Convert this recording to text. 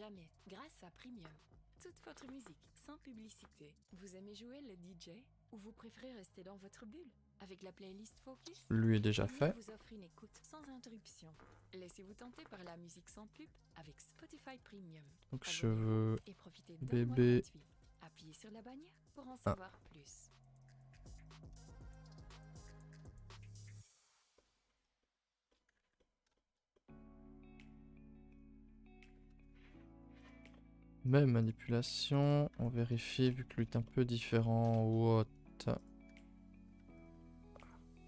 Jamais, grâce à Premium. Toute votre musique, sans publicité. Vous aimez jouer le DJ ou vous préférez rester dans votre bulle? Avec la playlist Focus, lui est déjà fait. Vous offre une écoute sans interruption. Laissez-vous tenter par la musique sans pub avec Spotify Premium. Donc cheveux, et profitez bébé. Appuyez sur la bannière pour en savoir plus. Même manipulation, on vérifie vu que lui est un peu différent ou autre.